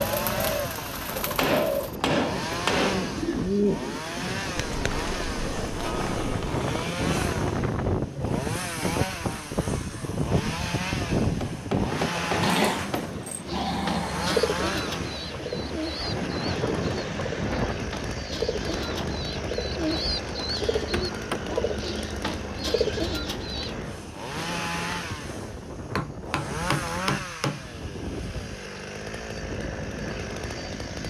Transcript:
(no speech)